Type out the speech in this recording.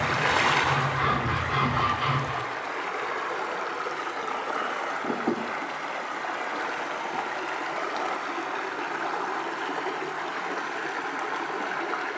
(no speech)